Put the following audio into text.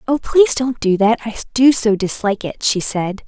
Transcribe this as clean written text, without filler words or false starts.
"Oh, please don't do that. I do so dislike it," she said.